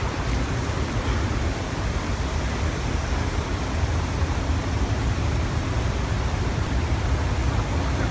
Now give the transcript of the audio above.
(no speech)